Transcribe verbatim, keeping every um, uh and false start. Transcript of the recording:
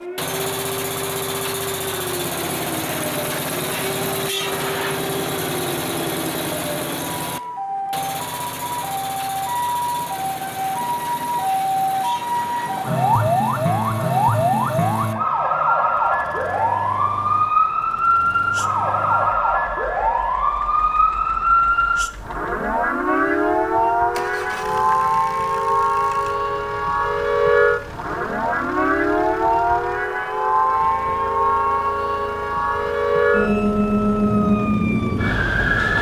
(no speech)